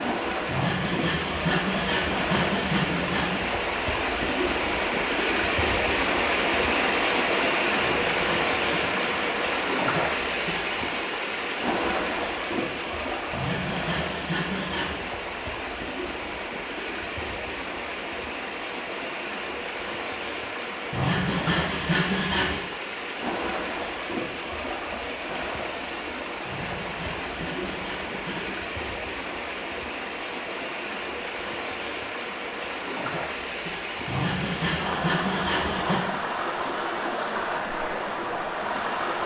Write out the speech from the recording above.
(no speech)